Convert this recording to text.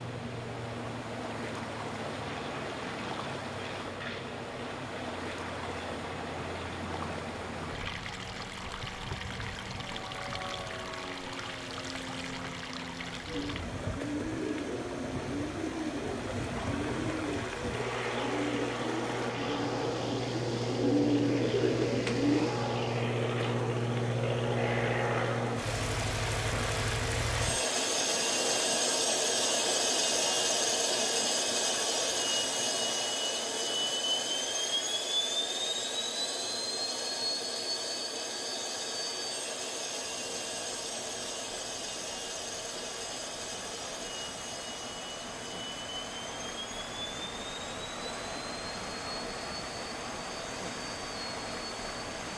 (no speech)